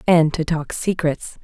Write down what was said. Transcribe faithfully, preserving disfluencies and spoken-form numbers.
and to talk secrets.